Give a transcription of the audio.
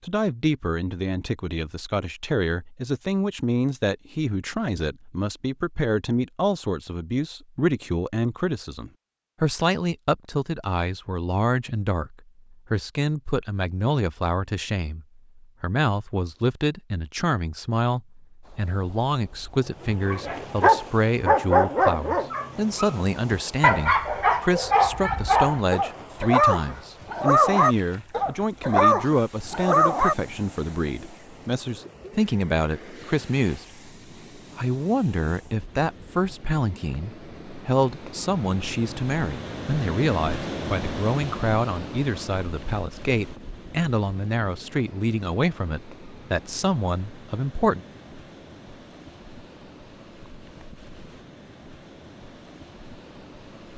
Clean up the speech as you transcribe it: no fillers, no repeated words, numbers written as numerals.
To dive deeper into the antiquity of the Scottish Terrier is a thing which means that he who tries it must be prepared to meet all sorts of abuse, ridicule, and criticism. Her slightly up-tilted eyes were large and dark. Her skin put a magnolia flower to shame. Her mouth was lifted in a charming smile, and her long, exquisite fingers held a spray of jeweled flowers. Then suddenly understanding, Chris struck the stone ledge 3 times. In the same year, a joint committee drew up a standard of perfection for the breed. Messrs. Thinking about it, Chris mused, I wonder if that first palanquin held someone she's to marry. Then they realized, by the growing crowd on either side of the palace gate and along the narrow street leading away from it, that someone of importance